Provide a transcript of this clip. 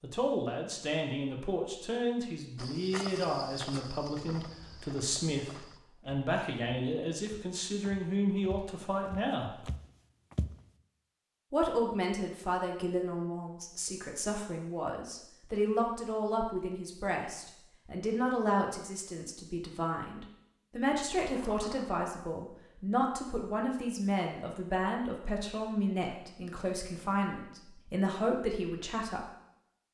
The tall lad standing in the porch turned his bleared eyes from the publican to the smith and back again, as if considering whom he ought to fight now. What augmented Father Gillenormand's secret suffering was that he locked it all up within his breast and did not allow its existence to be divined. The magistrate had thought it advisable not to put one of these men of the band of Patron Minette in close confinement, in the hope that he would chatter.